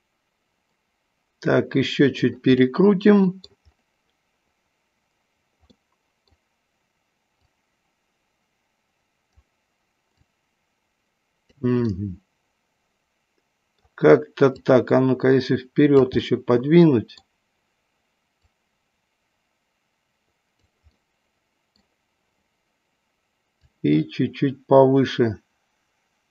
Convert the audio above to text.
Так, еще чуть перекрутим. Как-то так. А ну-ка, если вперед еще подвинуть. И чуть-чуть повыше